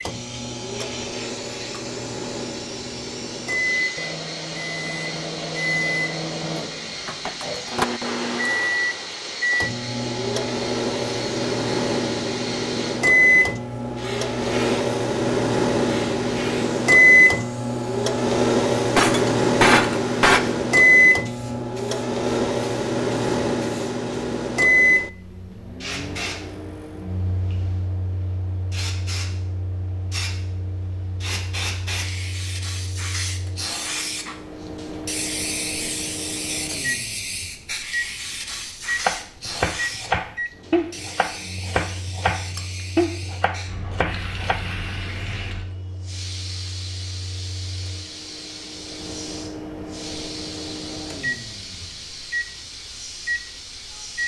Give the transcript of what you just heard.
(no speech)